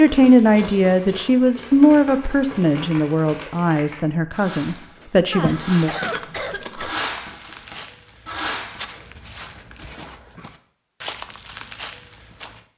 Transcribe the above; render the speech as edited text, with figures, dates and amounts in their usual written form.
entertained an idea that she was more of a personage in the world's eyes than her cousin, that she went to more.